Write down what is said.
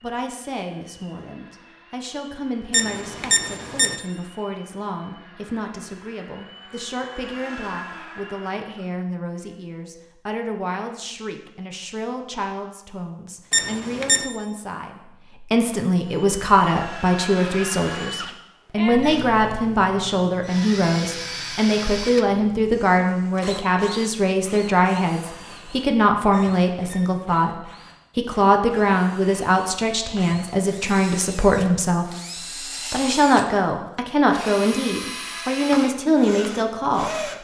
But I say, Miss Morland, I shall come and pay my respects at Fullerton before it is long, if not disagreeable." The short figure in black, with the light hair and the rosy ears, uttered a wild shriek in a shrill child's tones, and reeled to one side. Instantly it was caught up by 2 or 3 soldiers, and when they grabbed him by the shoulder and he rose, and they quickly led him through the garden where the cabbages raised their dry heads, he could not formulate a single thought. He clawed the ground with his outstretched hands as if trying to support himself. "But I shall not go. I cannot go, indeed. Or you know Miss Tilney may still call."